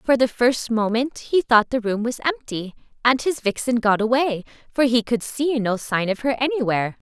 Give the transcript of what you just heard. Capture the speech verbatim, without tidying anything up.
For the first moment, he thought the room was empty, and his vixen got away, for he could see no sign of her anywhere.